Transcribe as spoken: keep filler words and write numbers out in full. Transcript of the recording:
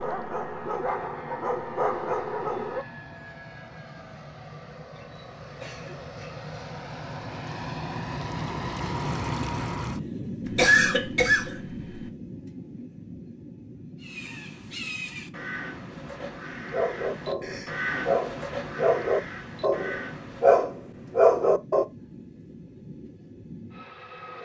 (no speech)